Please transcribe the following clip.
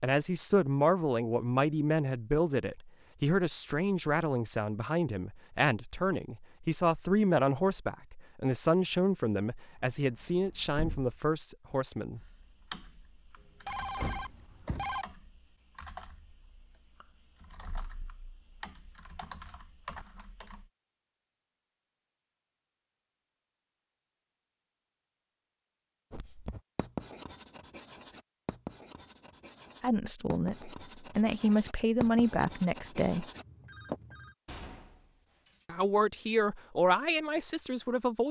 and as he stood marveling what mighty men had builded it, he heard a strange rattling sound behind him, and, turning, he saw 3 men on horseback, and the sun shone from them as he had seen it shine from the first horseman. Hadn't stolen it, and that he must pay the money back next day. Thou wert here, or I and my sisters would have avoided